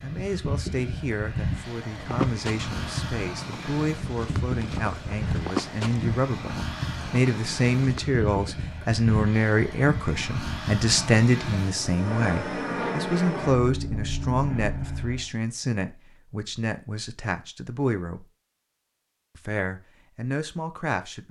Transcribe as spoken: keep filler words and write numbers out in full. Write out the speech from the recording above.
I may as well state here that for the economization of space, the buoy for floating out anchor was an India rubber bone, made of the same materials as an ordinary air cushion and distended in the same way. This was enclosed in a strong net of three-strand sinnet, which net was attached to the buoy rope. Fair, and no small craft should